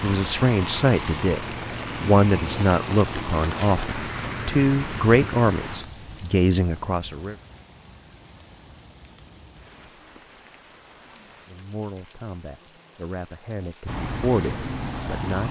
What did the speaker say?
It was a strange sight to Dick, one that is not looked upon often. 2 great armies gazing across a river in mortal combat. The Rappahannock could be forded, but not